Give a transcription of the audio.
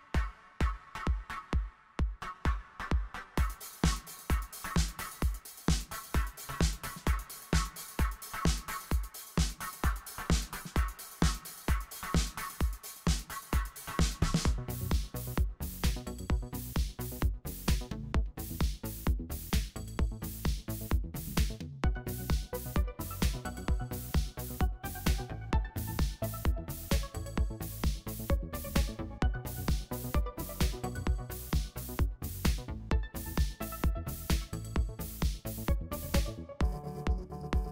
(no speech)